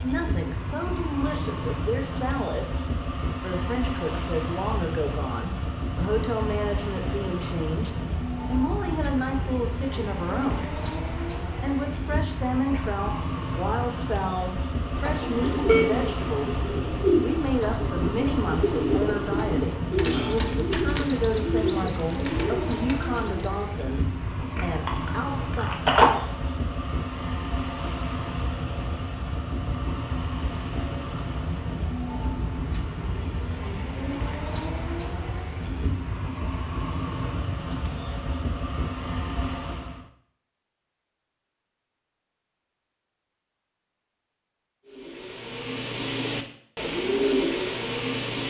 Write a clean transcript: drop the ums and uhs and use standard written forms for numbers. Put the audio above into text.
Nothing so delicious as their salads, for the French cooks had long ago gone, the hotel management being changed, and Mollie had a nice little kitchen of her own. And with fresh salmon trout, wild fowl, fresh meats and vegetables, we made up for many months of winter dieting, and was determined to go to St. Michael, up the Yukon to Dawson, and out south.